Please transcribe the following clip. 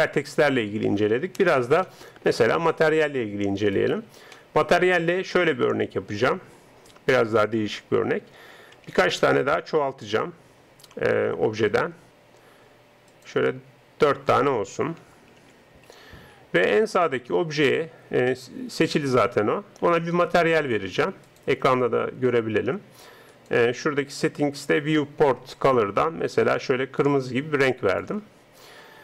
Vertexlerle ilgili inceledik. Biraz da mesela materyalle ilgili inceleyelim. Materyalle şöyle bir örnek yapacağım. Biraz daha değişik bir örnek. Birkaç tane daha çoğaltacağım objeden. Şöyle 4 tane olsun. Ve en sağdaki objeye seçili zaten o. Ona bir materyal vereceğim. Ekranda da görebilelim. Şuradaki settings'te viewport color'dan mesela şöyle kırmızı gibi bir renk verdim.